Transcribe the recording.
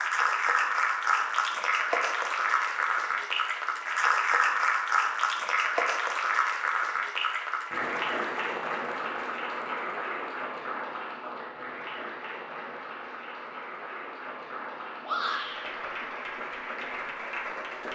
(no speech)